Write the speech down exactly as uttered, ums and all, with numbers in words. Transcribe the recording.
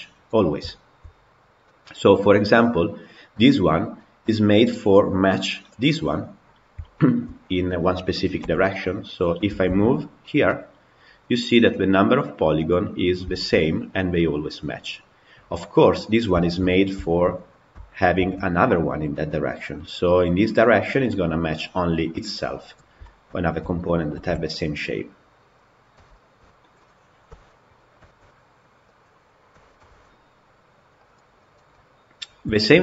always. So for example, this one is made for match this one in one specific direction. So if I move here, you see that the number of polygons is the same and they always match. Of course, this one is made for having another one in that direction. So in this direction, it's going to match only itself, another component that have the same shape. The same